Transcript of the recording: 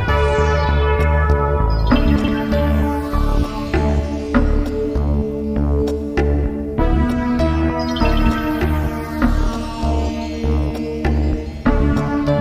(no speech)